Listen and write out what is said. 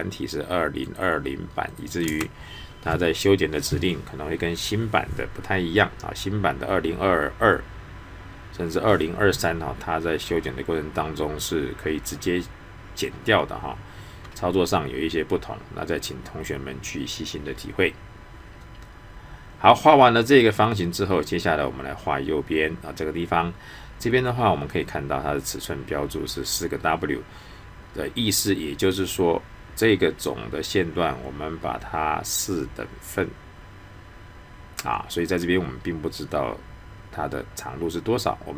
本体是2020版，以至于它在修剪的指令可能会跟新版的不太一样啊。新版的2022甚至2023哈，它在修剪的过程当中是可以直接剪掉的哈，操作上有一些不同，那再请同学们去细心的体会。好，画完了这个方形之后，接下来我们来画右边啊，这个地方这边的话，我们可以看到它的尺寸标注是4个 W 的意思，也就是说这个总的线段我们把它4等份啊，所以在这边我们并不知道它的长度是多少，我们